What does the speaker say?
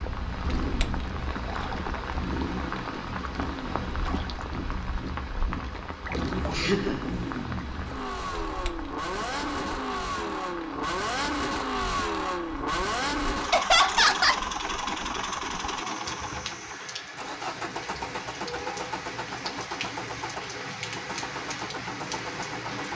(no speech)